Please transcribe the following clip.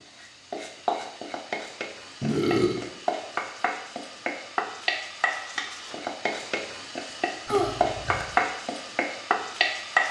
(no speech)